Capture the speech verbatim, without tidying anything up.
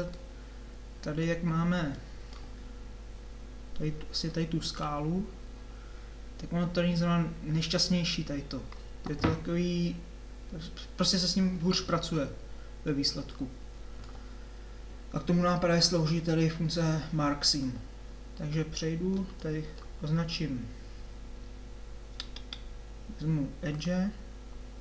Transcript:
Tady jak máme tady, asi tady tu skálu, tak ono to není zrovna nejšťastnější tady to. Je to takový, prostě se s ním hůř pracuje ve výsledku. A k tomu nám právě slouží tady funkce Mark Seam. Takže přejdu, tady označím, vezmu edge,